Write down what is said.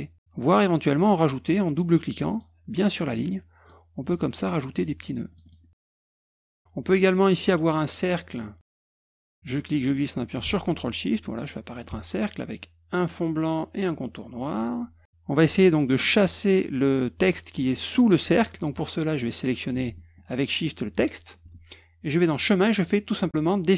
voire éventuellement en rajouter en double-cliquant bien sur la ligne. On peut comme ça rajouter des petits nœuds. On peut également ici avoir un cercle. Je clique, je glisse en appuyant sur CTRL-SHIFT. Voilà, je fais apparaître un cercle avec un fond blanc et un contour noir. On va essayer donc de chasser le texte qui est sous le cercle. Donc pour cela, je vais sélectionner avec SHIFT le texte. Et je vais dans Chemin, je fais tout simplement